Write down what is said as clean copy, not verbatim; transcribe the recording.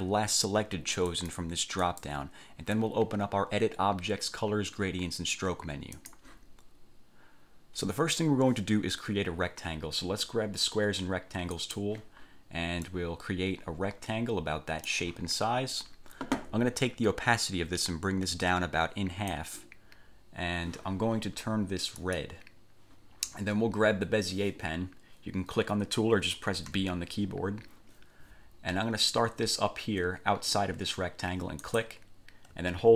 last selected chosen from this drop-down, and then we'll open up our Edit Objects, Colors, Gradients, and Stroke menu. So the first thing we're going to do is create a rectangle. So let's grab the Squares and Rectangles tool, and we'll create a rectangle about that shape and size. I'm going to take the opacity of this and bring this down about in half, and I'm going to turn this red. And then we'll grab the Bezier pen. You can click on the tool or just press B on the keyboard. And I'm going to start this up here outside of this rectangle and click, and then hold